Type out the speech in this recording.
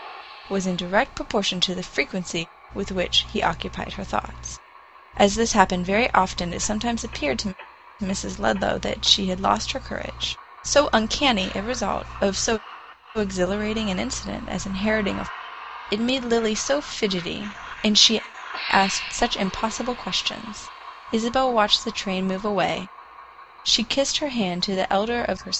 was in direct proportion to the frequency with which he occupied her thoughts. As this happened very often, it sometimes appeared to Mrs. Ludlow that she had lost her courage. So uncanny a result of so exhilarating an incident as inheriting a it made Lily so fidgety, and she asked such impossible questions. Isabel watched the train move away. She kissed her hand to the elder of her